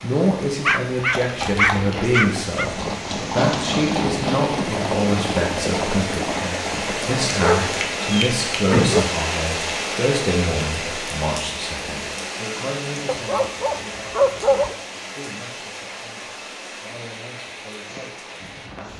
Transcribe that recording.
nor is it any objection to her being so, that she is not in all respects of completeness. Miss Howe to Miss Clarissa Harlowe, Thursday morning, March 2nd.